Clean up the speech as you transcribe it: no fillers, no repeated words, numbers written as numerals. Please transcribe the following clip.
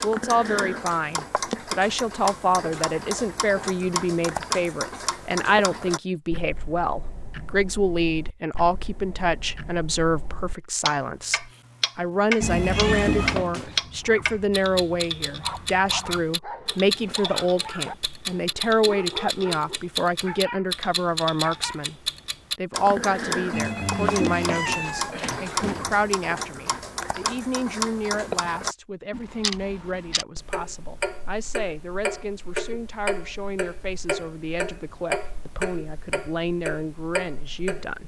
Well, it's all very fine, but I shall tell Father that it isn't fair for you to be made the favorite, and I don't think you've behaved well. Griggs will lead, and I'll keep in touch and observe perfect silence. I run as I never ran before, straight for the narrow way here, dash through, making for the old camp, and they tear away to cut me off before I can get under cover of our marksmen. They've all got to be there, according to my notions, and come crowding after me. The evening drew near at last, with everything made ready that was possible. I say, the Redskins were soon tired of showing their faces over the edge of the cliff. The pony I could have lain there and grinned as you've done.